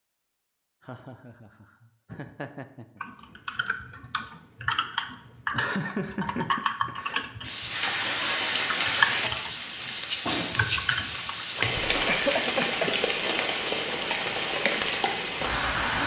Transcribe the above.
(no speech)